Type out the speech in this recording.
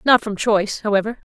Not from choice, however.